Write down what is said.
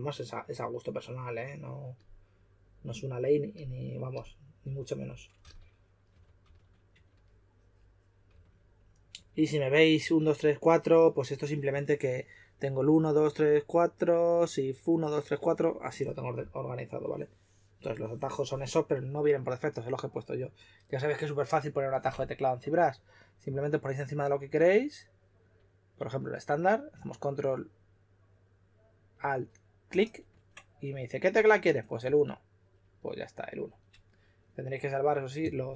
Además es a gusto personal, ¿eh? No es una ley ni vamos, ni mucho menos. Y si me veis 1, 2, 3, 4, pues esto simplemente que tengo el 1, 2, 3, 4, si 1, 2, 3, 4, así lo tengo organizado, ¿vale? Entonces los atajos son esos, pero no vienen por defecto, es lo que he puesto yo. Ya sabéis que es súper fácil poner un atajo de teclado en ZBrush. Simplemente ponéis encima de lo que queréis. Por ejemplo, el estándar. Hacemos control, alt, clic. Y me dice, ¿qué tecla quieres? Pues el 1. Pues ya está, el 1. Tendréis que salvar, eso sí, los